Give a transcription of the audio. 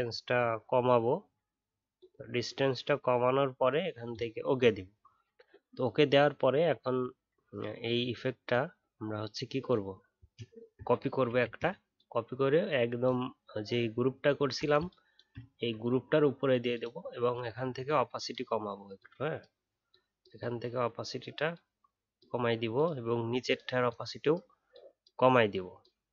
ডিসটেন্সটা কমাবো। ডিসটেন্সটা কমানোর পরে এখান থেকে ওকে দিব। তো ওকে দেওয়ার পরে এখন এই ইফেক্টটা আমরা হচ্ছে কি করব, কপি করব। একটা কপি করে একদম যে গ্রুপটা করছিলাম এই গ্রুপটার উপরে দিয়ে দেব এবং এখান থেকে অপাসিটি কমাবো একটু। হ্যাঁ, এখান থেকে অপাসিটিটা কমাই দিব এবং নিচেরটার অপাসিটিও কমাই দিব।